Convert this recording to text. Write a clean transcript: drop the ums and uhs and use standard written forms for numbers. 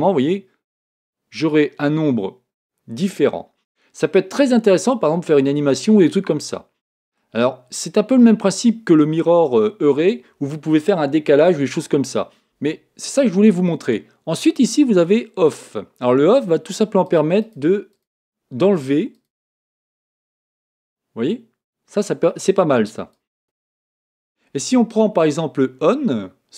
Vous voyez, j'aurai un nombre différent. Ça peut être très intéressant, par exemple, faire une animation ou des trucs comme ça. Alors, c'est un peu le même principe que le mirror array, où vous pouvez faire un décalage ou des choses comme ça. Mais c'est ça que je voulais vous montrer. Ensuite, ici, vous avez off. Alors, le off va tout simplement permettre d'enlever. Vous voyez? Ça c'est pas mal, ça. Et si on prend, par exemple, on,